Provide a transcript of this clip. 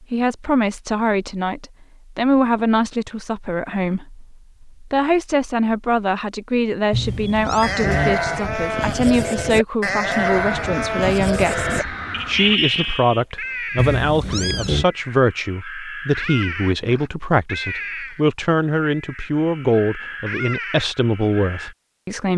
He has promised to hurry tonight, then we will have a nice little supper at home. The hostess and her brother had agreed that there should be no after-the-theatre suppers at any of the so-called fashionable restaurants for their young guests. She is the product of an alchemy of such virtue that he who is able to practice it will turn her into pure gold of inestimable worth, exclaimed